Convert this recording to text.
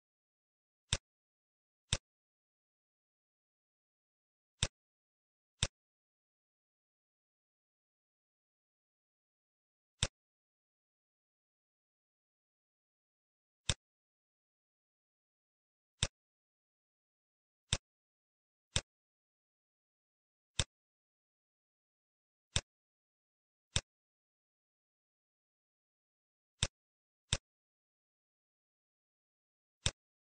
(no speech)